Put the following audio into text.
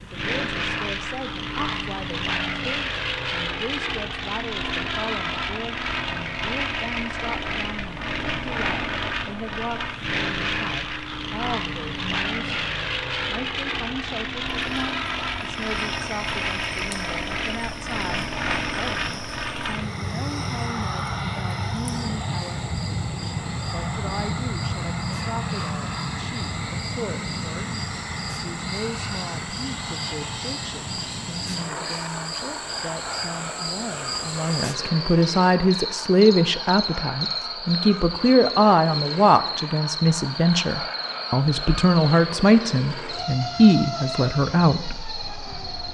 The words were scarce said when off fly the white pig, and the blue squirts rattle as they fall on the board, and the blue fans drop down on the empty lot. They had walked through the tide all the way from the ocean. Might they find shelter for the night? The snow beat soft against the window, but from outside, and the melancholy note about human power. What could I do? Shut up in the crocodile, sheep, and sword, birds? There's no small heap of good fortune, continued the Grand Marshal, that some one among us can put aside his slavish appetite and keep a clear eye on the watch against misadventure. All his paternal heart smites him, and he has let her out.